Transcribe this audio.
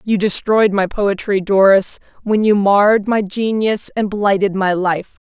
You destroyed my poetry, Doris, when you marred my genius and blighted my life.